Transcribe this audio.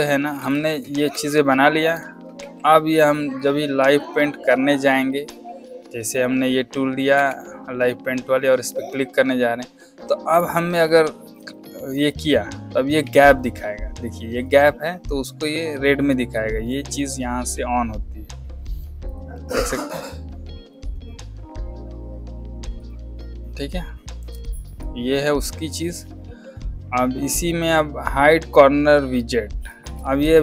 है ना, हमने ये चीज़ें बना लिया। अब ये हम जब भी लाइव पेंट करने जाएंगे, जैसे हमने ये टूल लिया लाइव पेंट वाले और इस पर क्लिक करने जा रहे हैं, तो अब हमने अगर ये किया तो अब ये गैप दिखाएगा। देखिए ये गैप है तो उसको ये रेड में दिखाएगा। ये चीज़ यहाँ से ऑन होती है, देख सकते हैं। ठीक है, ये है उसकी चीज़। अब इसी में अब हाइड कॉर्नर विजेट, अब ये